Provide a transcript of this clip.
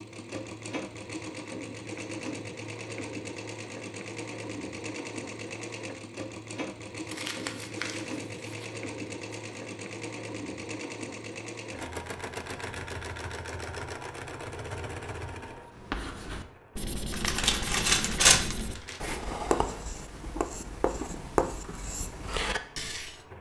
(no speech)